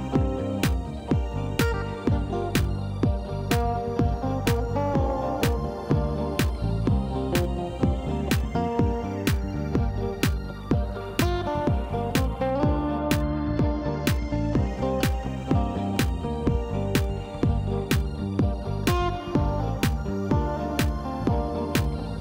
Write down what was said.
(no speech)